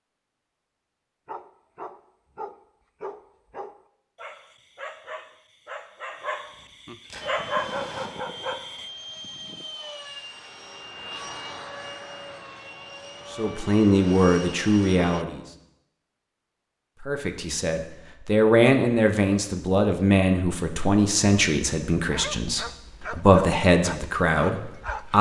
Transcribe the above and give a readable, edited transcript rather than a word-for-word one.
So plainly were the true realities. Perfect, he said. There ran in their veins the blood of men who for 20 centuries had been Christians. Above the heads of the crowd,